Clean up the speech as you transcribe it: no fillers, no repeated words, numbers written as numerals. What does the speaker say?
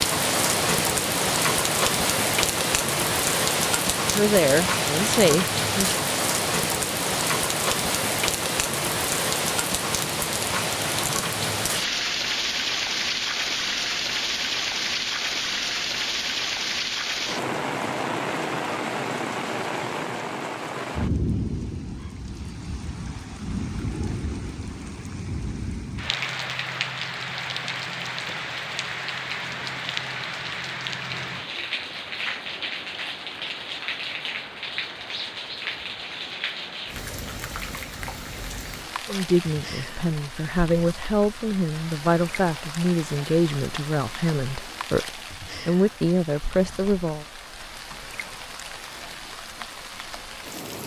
We're there. We're safe. Indignant with Penny for having withheld from him the vital fact of Nita's engagement to Ralph Hammond, and with the other pressed the revolver.